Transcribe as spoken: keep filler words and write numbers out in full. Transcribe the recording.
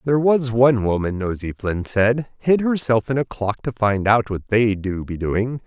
There was one woman, Nosy Flynn said, hid herself in a clock to find out what they do be doing.